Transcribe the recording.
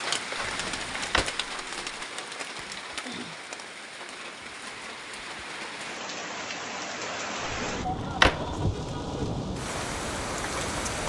(no speech)